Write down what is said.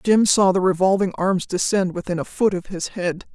Jim saw the revolving arms descend within a foot of his head.